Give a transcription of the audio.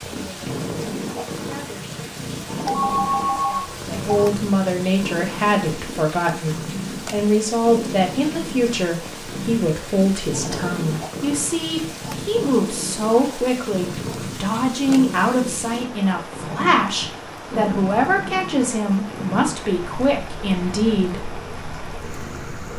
Old Mother Nature hadn't forgotten, and resolved that in the future he would hold his tongue. You see, he moved so quickly, dodging out of sight in a flash, that whoever catches him must be quick indeed.